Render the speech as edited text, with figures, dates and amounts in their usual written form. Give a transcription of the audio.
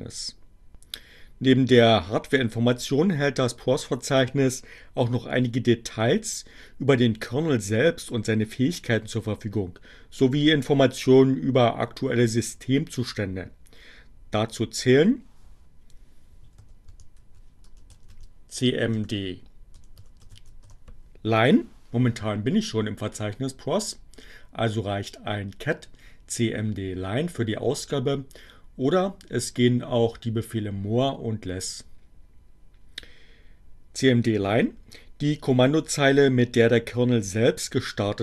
ist. Neben der Hardware-Information enthält das PORS-Verzeichnis auch noch einige Details über den Kernel selbst und seine Fähigkeiten zur Verfügung, sowie Informationen über aktuelle Systemzustände. Dazu zählen cmd line, momentan bin ich schon im Verzeichnis PORS, also reicht ein cat cmd line für die Ausgabe, oder es gehen auch die Befehle more und less. cmd line, die Kommandozeile, mit der der Kernel selbst gestartet